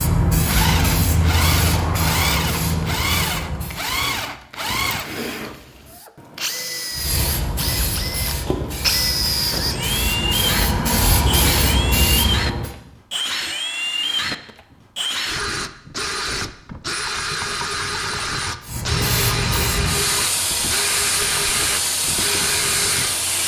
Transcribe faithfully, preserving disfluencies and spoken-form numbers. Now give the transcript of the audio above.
(no speech)